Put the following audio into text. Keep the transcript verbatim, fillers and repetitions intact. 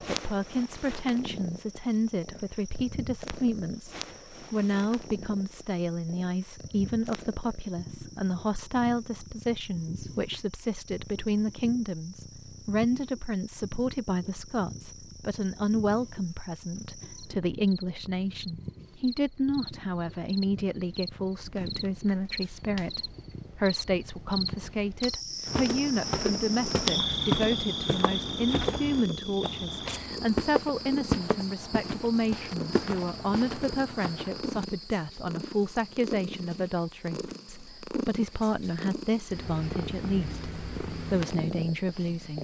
But Perkin's pretensions, attended with repeated disappointments, were now become stale in the eyes even of the populace, and the hostile dispositions which subsisted between the kingdoms rendered a prince supported by the Scots but an unwelcome present to the English nation. He did not, however, immediately give full scope to his military spirit. Her estates were confiscated, her eunuchs and domestics devoted to the most inhuman tortures, and several innocent and respectable matrons who were honoured with her friendship suffered death on a false accusation of adultery. But his partner had this advantage at least: there was no danger of losing